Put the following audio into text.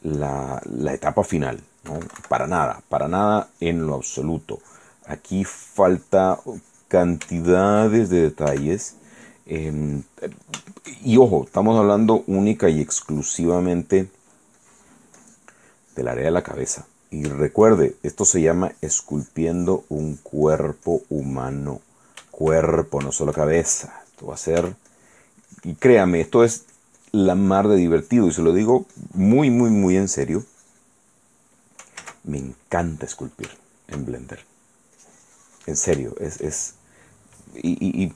la etapa final, ¿no? Para nada en lo absoluto. Aquí falta cantidades de detalles. Y ojo, estamos hablando única y exclusivamente del área de la cabeza. Y recuerde, esto se llama esculpiendo un cuerpo humano. Cuerpo, no solo cabeza. Esto va a ser, y créame, esto es la mar de divertido. Y se lo digo muy en serio. Me encanta esculpir en Blender. En serio, y